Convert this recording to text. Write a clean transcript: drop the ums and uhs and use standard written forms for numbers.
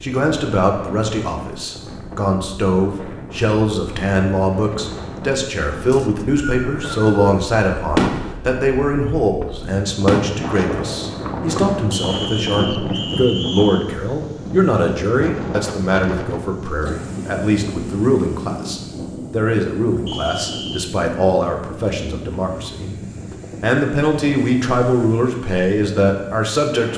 She glanced about the rusty office. Gaunt stove, shelves of tan law books, desk chair filled with newspapers so long sat upon that they were in holes and smudged to grayness. He stopped himself with a sharp, "Good Lord, Carol, you're not a jury. That's the matter with Gopher Prairie, at least with the ruling class. There is a ruling class, despite all our professions of democracy. And the penalty we tribal rulers pay is that our subjects